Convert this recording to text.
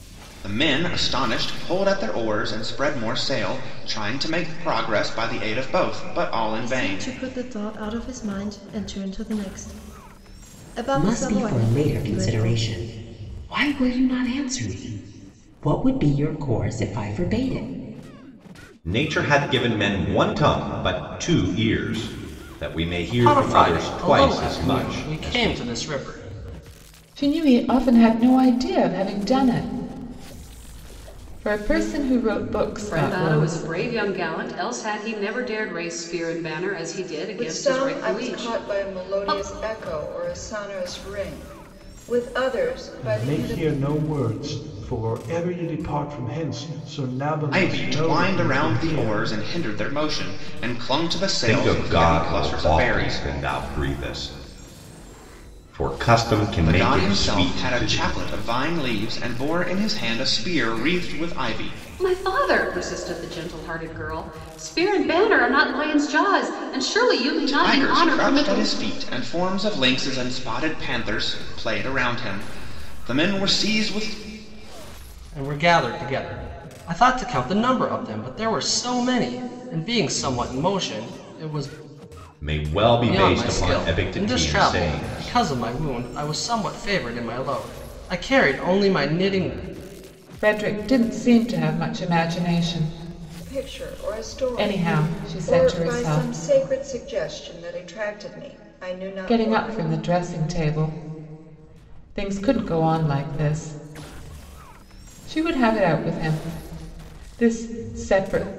The men, astonished, pulled at their oars and spread more sail, trying to make progress by the aid of both, but all in vain. He seemed to put the thought out of his mind and turn to the next. About must be for later consideration. Why will you not answer me? What would be your course if I forbade it? Nature hath given men one tongue, but 2 ears, that we may hear from others twice as much. We came to this river. Finui often had no idea of having done it. For a person who wrote books, Bravado was a brave young gallant, else had he never dared raise spear and banner as he did against his rightful liege. With some I was caught by a melodious echo or a sonorous ring. With others, by the make here no words, for ever you depart from hence, Sir Nabon. Ivy twined around the oars and hindered their motion, and clung to the sails with God clusters of berries. Than thou breathest. For custom can make it sweet. The god himself had a chaplet of vine leaves and bore in his hand a spear wreathed with ivy. My father, persisted the gentle-hearted girl, spear and banner are not lions' jaws, and surely you may not be honored from it. Tigers crouched at his feet, and forms of lynxes and spotted panthers played around him. The men were seized with... and were gathered together. I thought to count the number of them, but there were so many, and being somewhat in motion, it was may well be based upon Epictetean sayings. Because of my wound, I was somewhat favored in my load. I carried only my knitting. Frederick didn't seem to have much imagination. A picture or a story. Anyhow, she said to herself. Or by some sacred suggestion that attracted me. I knew not. Getting up from the dressing table. Things couldn't go on like this. She would have it out with him. This separate